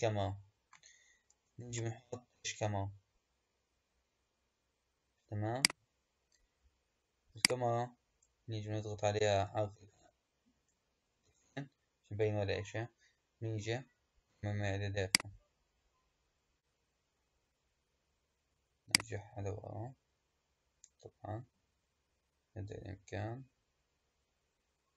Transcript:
كمان نيجي بنحط ايش كمان تمام. الكاميرا نيجي نضغط عليها عرض عشان نبين ولا ايش، نيجي من اعداداتها نرجعها لورا طبعا قدر الامكان